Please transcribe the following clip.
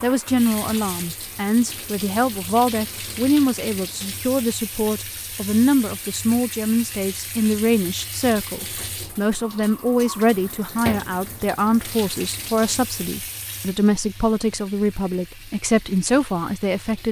There was general alarm, and, with the help of Waldeck, William was able to secure the support of a number of the small German states in the Rhenish circle, most of them always ready to hire out their armed forces for a subsidy, the domestic politics of the Republic, except insofar as they affected